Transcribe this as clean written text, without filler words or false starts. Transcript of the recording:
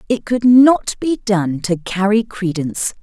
It could not be done to carry credence.